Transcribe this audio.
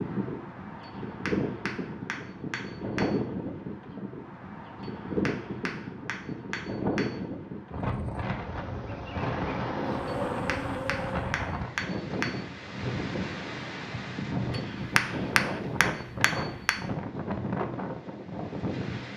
(no speech)